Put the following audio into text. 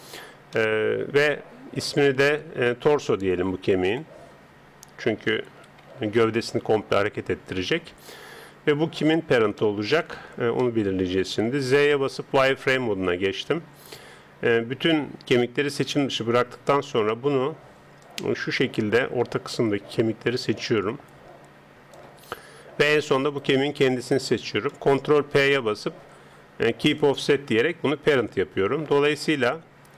Ve ismini de torso diyelim bu kemiğin. Çünkü gövdesini komple hareket ettirecek. Ve bu kimin parent'ı olacak? Onu belirleyeceğiz şimdi. Z'ye basıp wireframe moduna geçtim. Bütün kemikleri seçim dışı bıraktıktan sonra bunu şu şekilde orta kısımdaki kemikleri seçiyorum. Ve en sonunda bu kemiğin kendisini seçiyorum. Ctrl P'ye basıp Keep Offset diyerek bunu parent yapıyorum. Dolayısıyla